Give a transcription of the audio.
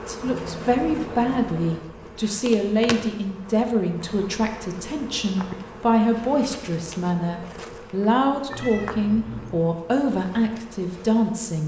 It looks very badly to see a lady endeavouring to attract attention by her boisterous manner, loud talking or overactive dancing.